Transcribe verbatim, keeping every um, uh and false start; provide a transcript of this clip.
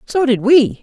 So did we.